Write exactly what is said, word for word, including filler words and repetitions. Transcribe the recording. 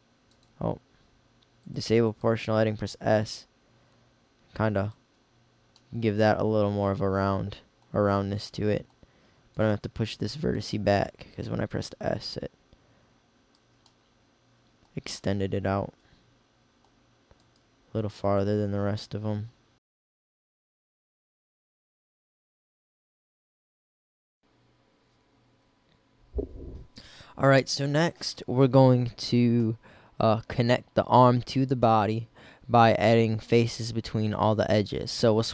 Oh. Disable portion lighting, press S. Kinda give that a little more of a round, a roundness to it. But I have to push this vertice back, because when I pressed S, it extended it out a little farther than the rest of them. Alright, so next we're going to uh, connect the arm to the body by adding faces between all the edges. So we'll